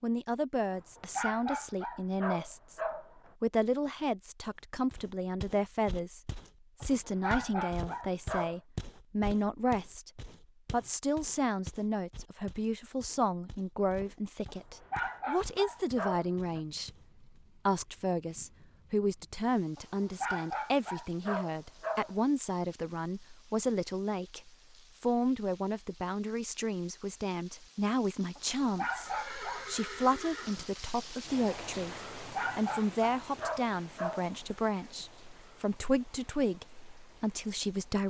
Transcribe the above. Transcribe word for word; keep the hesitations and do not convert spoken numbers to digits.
when the other birds are sound asleep in their nests, with their little heads tucked comfortably under their feathers. Sister Nightingale, they say, may not rest, but still sounds the notes of her beautiful song in grove and thicket. "What is the Dividing Range?" asked Fergus, who was determined to understand everything he heard. At one side of the run was a little lake, formed where one of the boundary streams was dammed. Now is my chance! She fluttered into the top of the oak tree, and from there hopped down from branch to branch, from twig to twig, until she was directly